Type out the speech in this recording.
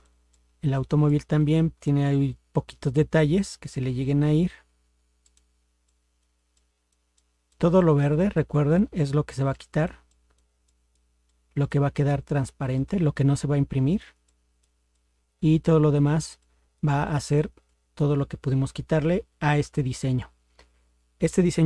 El automóvil también tiene ahí poquitos detalles que se le lleguen a ir. Todo lo verde, recuerden, es lo que se va a quitar. Lo que va a quedar transparente, lo que no se va a imprimir. Y todo lo demás va a ser todo lo que pudimos quitarle a este diseño. Este diseño